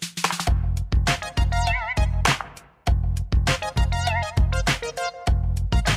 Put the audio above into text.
(no speech)